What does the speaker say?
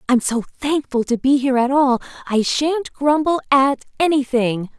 I'm so thankful to be here at all. I shan't grumble at anything.